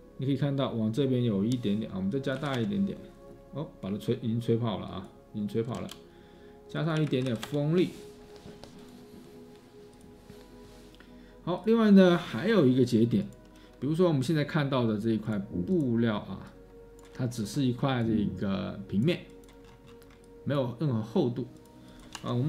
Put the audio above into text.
你可以看到往这边有一点点，我们再加大一点点，哦，把它已经吹跑了啊，已经吹跑了，加上一点点风力。好，另外呢还有一个节点，比如说我们现在看到的这一块布料啊，它只是一块这个平面，没有任何厚度啊。